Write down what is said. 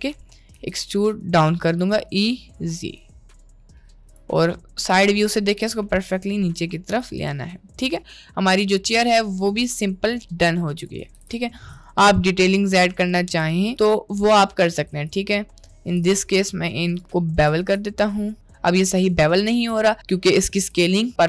Okay, extrude down कर दूंगा easy, और साइड व्यू से देखें इसको परफेक्टली नीचे की तरफ ले आना है। ठीक है, हमारी जो चेयर है वो भी सिंपल डन हो चुकी है। ठीक है, आप डिटेलिंग्स ऐड करना चाहें तो वो आप कर सकते हैं। ठीक है, इन दिस केस मैं इनको बेवल कर देता हूँ। अब ये सही बेवल नहीं हो रहा क्योंकि इसकी स्केलिंग